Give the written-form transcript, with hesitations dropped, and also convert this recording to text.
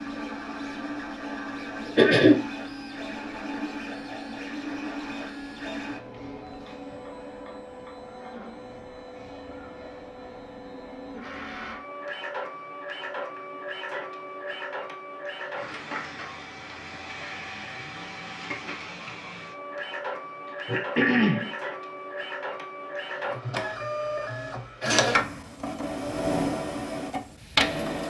(no speech)